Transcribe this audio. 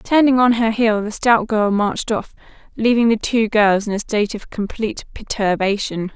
Turning on her heel, the stout girl marched off, leaving the two girls in a state of complete perturbation.